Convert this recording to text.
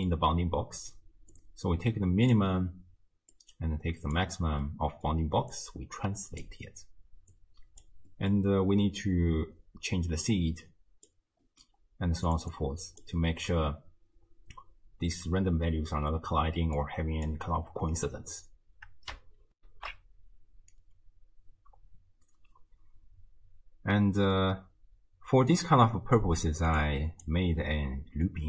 in the bounding box. So we take the minimum and take the maximum of bounding box, we translate it. And we need to change the seed and so on and so forth to make sure these random values are not colliding or having any kind of coincidence. And for this kind of purposes, I made a looping